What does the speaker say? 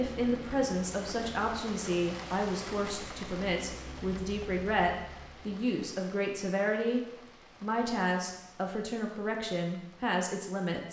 If in the presence of such obstinacy I was forced to permit, with deep regret, the use of great severity, my task of fraternal correction has its limits.